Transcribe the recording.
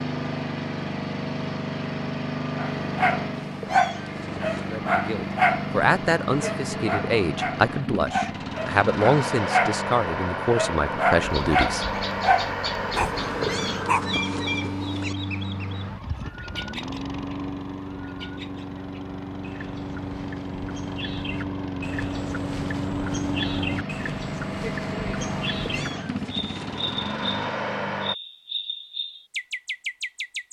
For at that unsophisticated age, I could blush, a habit long since discarded in the course of my professional duties.